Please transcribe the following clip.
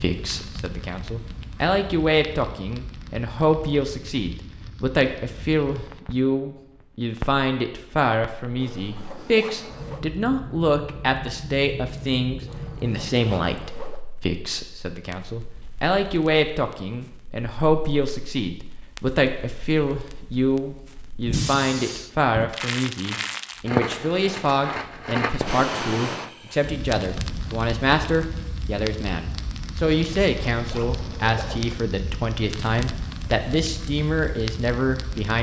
Kicks, said the council. I like your way of talking, and hope you'll succeed, but I fear you'll find it far from easy. Fix did not look at the state of things in the same light. Fix, said the council. I like your way of talking, and hope you'll succeed, but I fear you'll find it far from easy. In which Phileas Fogg and Passepartout accept each other. One is master, the other is man. So you say, council, asked he for the 20th time, that this steamer is never behind